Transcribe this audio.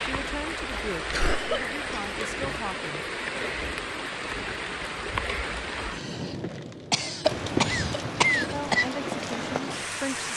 He returned to the group, but Yukon was still talking. Well, and execution, French